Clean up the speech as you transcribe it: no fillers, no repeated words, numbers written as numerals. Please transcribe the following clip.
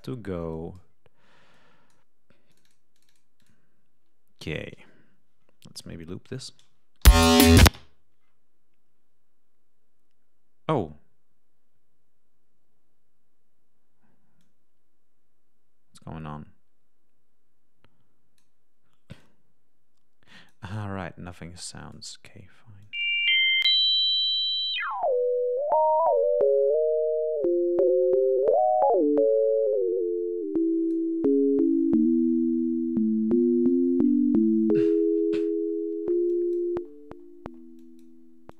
to go. Okay, let's maybe loop this. Oh. What's going on? Alright, nothing sounds. Okay, fine.